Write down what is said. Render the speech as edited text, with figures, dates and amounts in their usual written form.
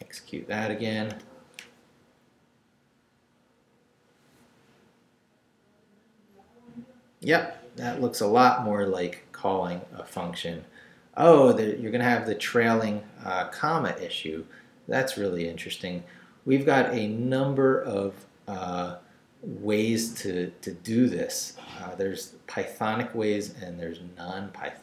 Execute that again. Yep, that looks a lot more like calling a function. Oh, you're going to have the trailing comma issue. That's really interesting. We've got a number of ways to do this. There's Pythonic ways and there's non-Pythonic